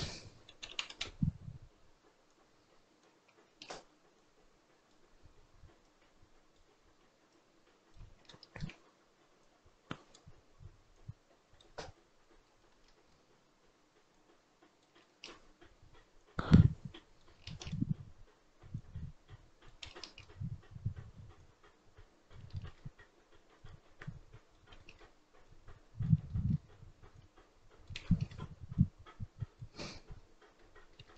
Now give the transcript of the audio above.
(no speech)